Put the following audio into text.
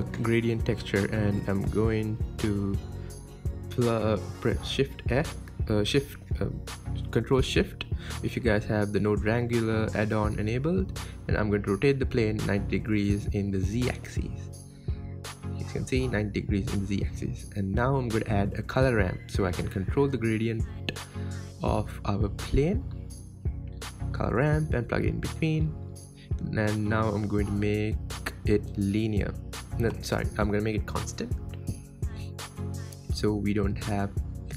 gradient texture, and I'm going to press Control Shift if you guys have the Node Wrangler add-on enabled, and I'm going to rotate the plane 90 degrees in the Z-axis. You can see 90 degrees in the Z-axis, and now I'm going to add a color ramp so I can control the gradient of our plane. Color ramp and plug it in between, and now I'm going to make it linear. No, sorry, I'm going to make it constant so we don't have